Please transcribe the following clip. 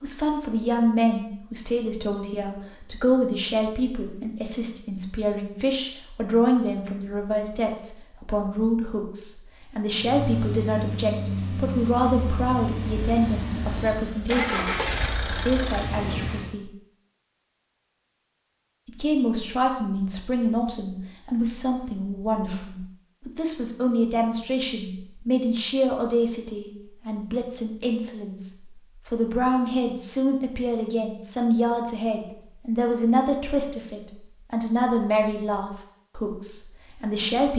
was fun for the young men whose tale is told here, to go with the shell people and assist in spearing fish or drawing them from the river's depths upon rude hooks; and the shell people did not object, but were rather proud of the attendance of representatives of hillside aristocracy. It came most strikingly in spring and autumn, and was something wonderful. But this was only a demonstration made in sheer audacity and blitzen insolence, for the brown head soon appeared again some yards ahead, and there was another twist of it, and another merry laugh of hooks, and the shell